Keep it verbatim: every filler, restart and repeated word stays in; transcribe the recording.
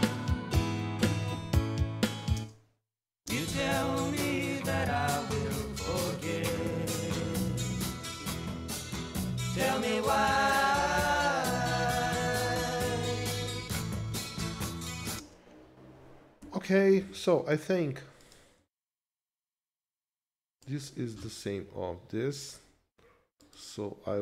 You tell me that I will forget. Tell me why. Okay, so I think this is the same of this, so I